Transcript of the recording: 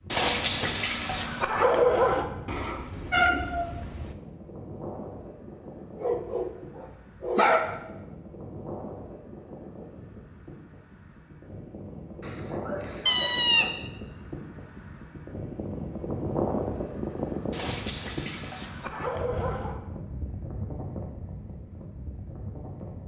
(no speech)